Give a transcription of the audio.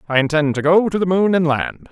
I intend to go to the moon and land.